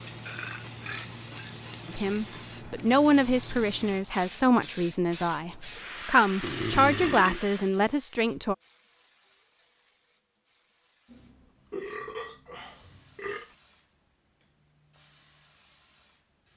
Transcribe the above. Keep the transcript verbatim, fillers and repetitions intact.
him, but no one of his parishioners has so much reason as I. Come, charge your glasses and let us drink to...